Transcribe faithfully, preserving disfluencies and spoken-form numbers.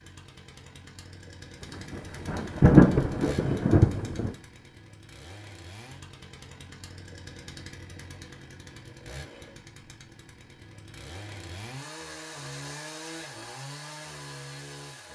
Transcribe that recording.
(no speech)